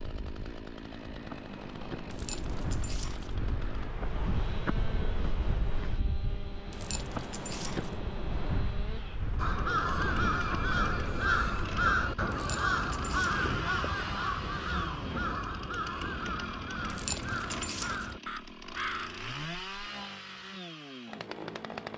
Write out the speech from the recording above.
(no speech)